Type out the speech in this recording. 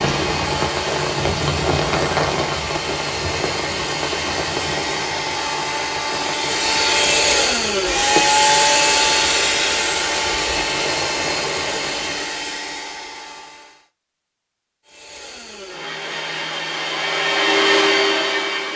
(no speech)